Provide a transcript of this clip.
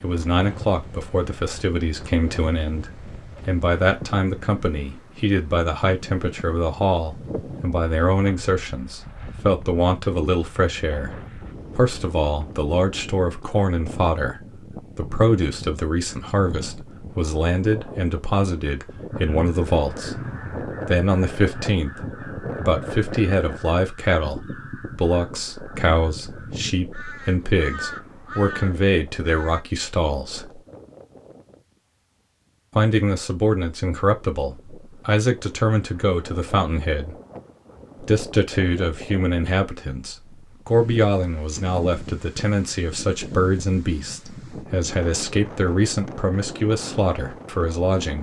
It was 9 o'clock before the festivities came to an end, and by that time the company, heated by the high temperature of the hall and by their own exertions, felt the want of a little fresh air. First of all, the large store of corn and fodder, the produce of the recent harvest, was landed and deposited in one of the vaults. Then on the 15th, about 50 head of live cattle, bullocks, cows, sheep, and pigs, were conveyed to their rocky stalls. Finding the subordinates incorruptible, Isaac determined to go to the fountainhead. Destitute of human inhabitants, Gourbi Island was now left to the tenancy of such birds and beasts as had escaped their recent promiscuous slaughter for his lodging.